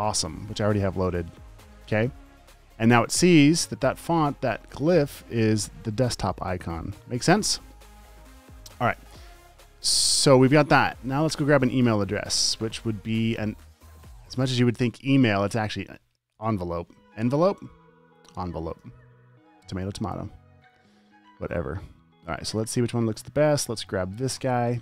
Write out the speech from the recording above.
awesome, which I already have loaded. Okay. And now it sees that that font, that glyph is the desktop icon. Make sense? All right. So we've got that. Now let's go grab an email address, which would be as much as you would think email, it's actually envelope. Envelope? Envelope. Tomato, tomato. Whatever. All right, so let's see which one looks the best. Let's grab this guy.